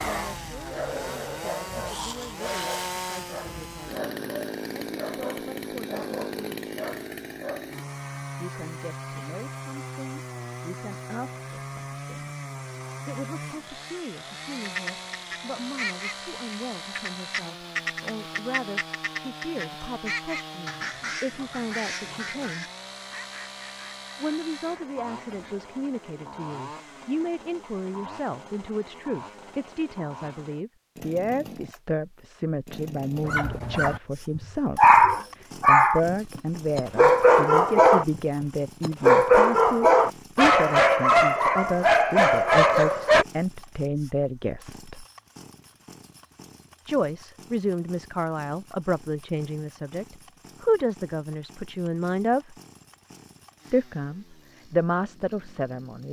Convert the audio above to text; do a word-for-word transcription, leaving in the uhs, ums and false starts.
You can get to know something, you can ask for something. It was not cafeteria to see her, but Mama was too unwell to come herself, or rather, she feared Papa's questioning if he found out that she came. When the result of the accident was communicated to you, you made inquiry yourself into its truth, its details, I believe. Pierre disturbed the symmetry by moving the chair for himself, and Berg and Vera immediately began their evening party, interrupting each other in their efforts to entertain their guest. Joyce, resumed Miss Carlyle, abruptly changing the subject, who does the governess put you in mind of? There comes the master of ceremonies,